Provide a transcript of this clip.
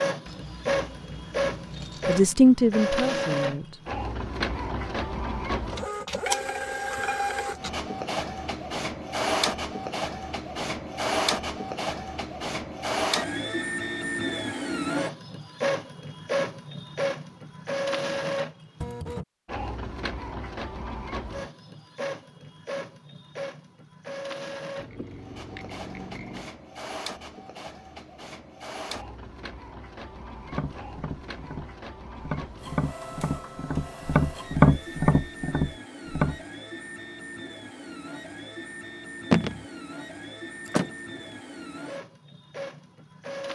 A distinctive and personal note.